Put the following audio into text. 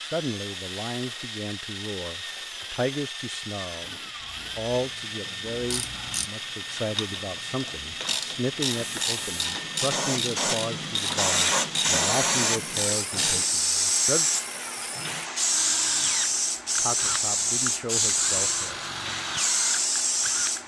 Suddenly the lions began to roar, the tigers to snarl, all to get very much excited about something, sniffing at the opening, thrusting their paws through the bars, and lashing their tails impatiently. Judge Coppertop didn't show herself yet.